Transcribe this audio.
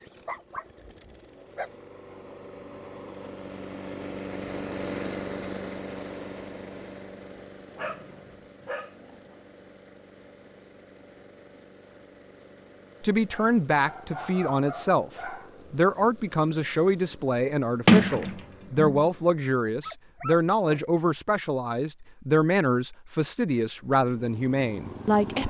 To be turned back to feed on itself. Their art becomes a showy display and artificial, their wealth luxurious, their knowledge over-specialized, their manners fastidious rather than humane. Like